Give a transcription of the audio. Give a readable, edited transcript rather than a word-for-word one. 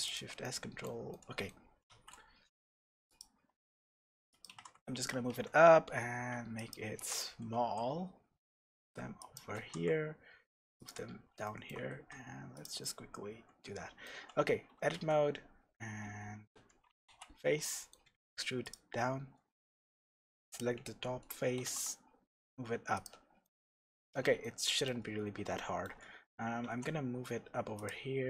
Shift S, Control. Okay. I'm just gonna move it up and make it small. Them over here, move them down here, and let's just quickly do that. Okay, edit mode and face, extrude down, select the top face, move it up. Okay, it shouldn't really be that hard. I'm gonna move it up over here.